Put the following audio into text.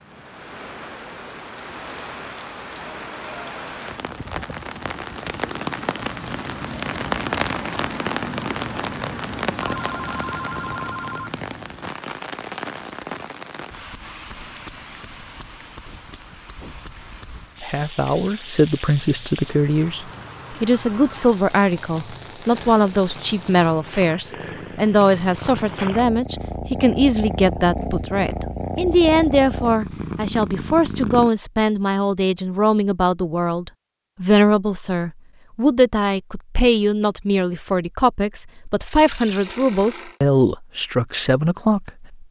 Half hour, said the princess to the courtiers. It is a good silver article, not one of those cheap metal affairs, and though it has suffered some damage, he can easily get that put right. In the end, therefore, I shall be forced to go and spend my old age in roaming about the world. Venerable sir, would that I could pay you not merely 40 kopecks, but 500 rubles. Bell struck 7 o'clock.